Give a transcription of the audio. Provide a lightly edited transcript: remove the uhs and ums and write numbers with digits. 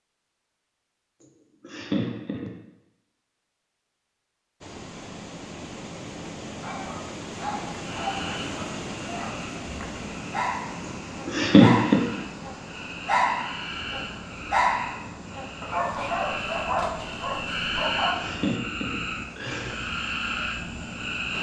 (no speech)